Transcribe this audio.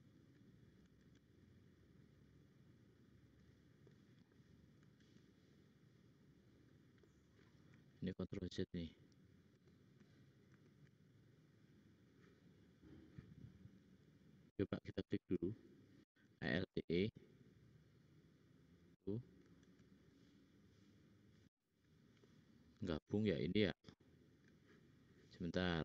Ini Ctrl Z nih. Coba kita klik dulu ALTE. Gabung ya ini ya. Sebentar.